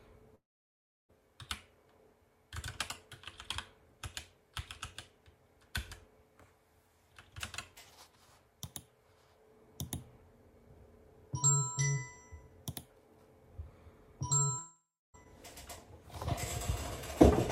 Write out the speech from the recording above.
(no speech)